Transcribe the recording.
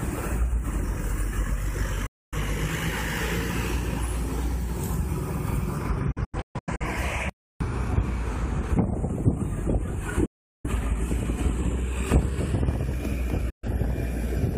(no speech)